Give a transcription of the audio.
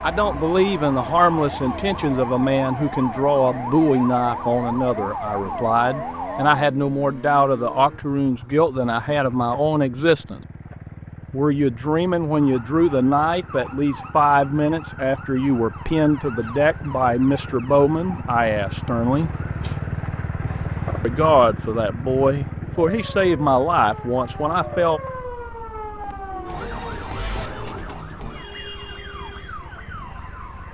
I don't believe in the harmless intentions of a man who can draw a bowie knife on another, I replied, and I had no more doubt of the octoroon's guilt than I had of my own existence. Were you dreaming when you drew the knife at least 5 minutes after you were pinned to the deck by Mr. Bowman? I asked sternly. Regard for that boy, for he saved my life once when I felt